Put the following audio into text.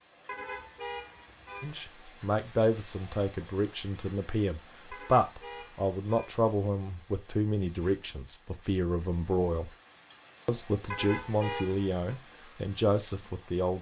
Make Davison take a direction to Nepean, but I would not trouble him with too many directions, for fear of embroil. With the Duke Monte Leone, and Joseph with the old